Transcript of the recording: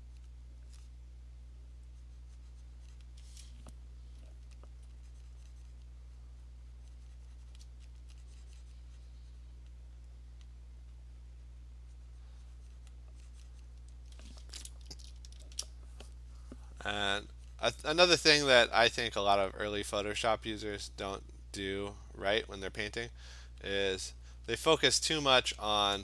And another thing that I think a lot of early Photoshop users don't do right when they're painting is they focus too much on